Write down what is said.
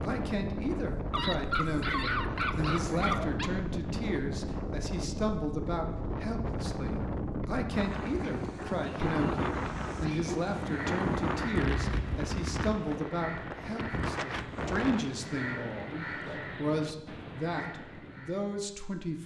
I can't either, cried Pinocchio, and his laughter turned to tears as he stumbled about helplessly. I can't either, cried Pinocchio, and his laughter turned to tears as he stumbled about helplessly. Strangest thing of all was that those 24